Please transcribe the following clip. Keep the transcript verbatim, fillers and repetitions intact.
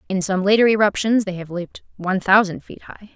In some later eruptions, they have leaped one thousand feet high.